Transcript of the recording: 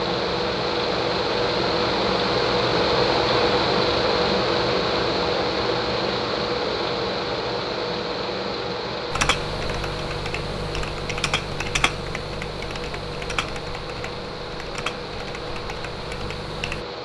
(no speech)